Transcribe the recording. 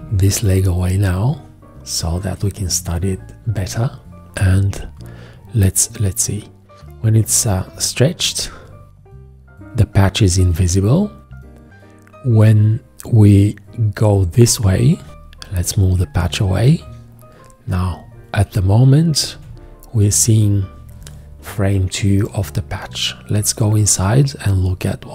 this leg away now so that we can study it better. And let's see. When it's stretched, the patch is invisible. When we go this way, let's move the patch away. Now, at the moment, we're seeing frame 2 of the patch. Let's go inside and look at